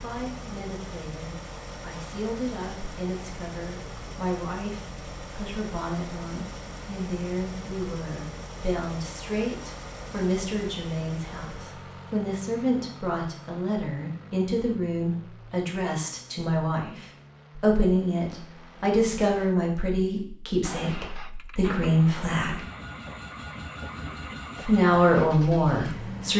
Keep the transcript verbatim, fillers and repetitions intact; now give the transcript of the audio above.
Five minutes later, I sealed it up in its cover. My wife put her bonnet on, and there we were, bound straight for Mister Germain's house. When the servant brought a letter into the room addressed to my wife, opening it, I discover my pretty keepsake, the green flag. An hour or more